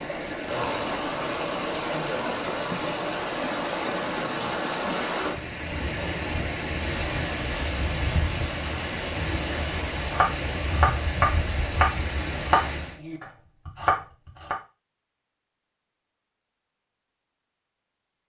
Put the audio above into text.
(no speech)